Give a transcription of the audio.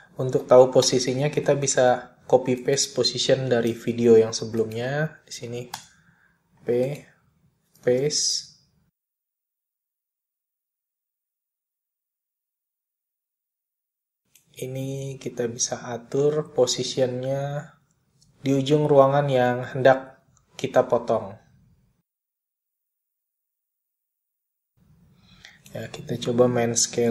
Untuk tahu posisinya kita bisa copy paste position dari video yang sebelumnya. Di sini paste. Ini kita bisa atur positionnya di ujung ruangan yang hendak kita potong. Ya, kita coba main scale.